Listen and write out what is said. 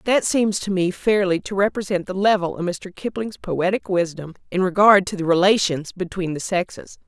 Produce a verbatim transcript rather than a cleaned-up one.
That seems to me fairly to represent the level of Mister Kipling's poetic wisdom in regard to the relations between the sexes.